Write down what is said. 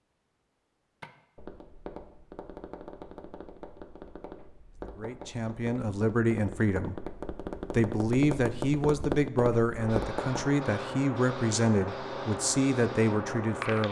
The great champion of liberty and freedom. They believed that he was the big brother and that the country that he represented would see that they were treated fairly.